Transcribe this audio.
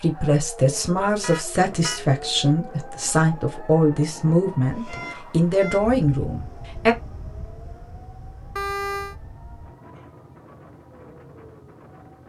Repress the smiles of satisfaction at the sight of all this movement in their drawing room.